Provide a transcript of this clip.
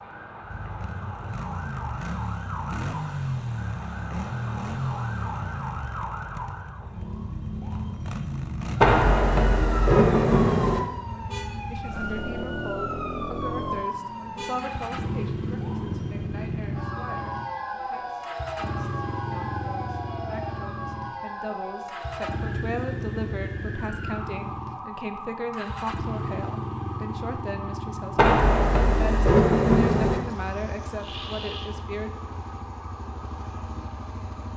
Patients under heat or cold, hunger or thirst, father calls patient references to name 9 errands wider, and pipes, nests, knock-knees, backbones, and doubles that Corchuelo delivered were past counting, and came thicker than hawks or hail. In short, then, Mistress Housekeeper, that there's nothing the matter except what it is feared